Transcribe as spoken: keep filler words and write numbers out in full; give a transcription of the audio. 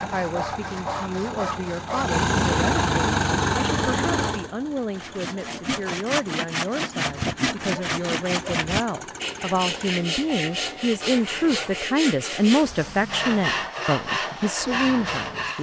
I was speaking to you or to your father theoretically, I should perhaps be unwilling to admit superiority on your side because of your rank and wealth. Of all human beings, he is in truth the kindest and most affectionate. Oh, His Serene Highness,